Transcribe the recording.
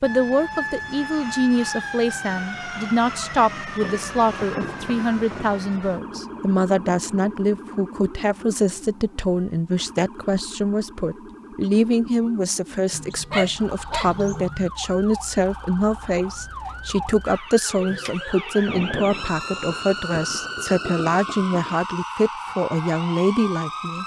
But the work of the evil genius of Laysan did not stop with the slaughter of 300,000 birds. The mother does not live who could have resisted the tone in which that question was put, leaving him with the first expression of trouble that had shown itself in her face. She took up the songs and put them into a pocket of her dress, said her lodging were hardly fit for a young lady like me.